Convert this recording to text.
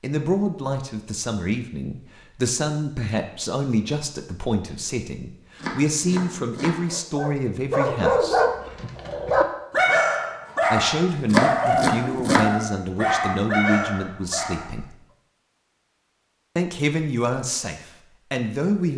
In the broad light of the summer evening, the sun perhaps only just at the point of setting, we are seen from every story of every house. I showed her not the funeral banners under which the noble regiment was sleeping. Thank heaven you are safe, and though we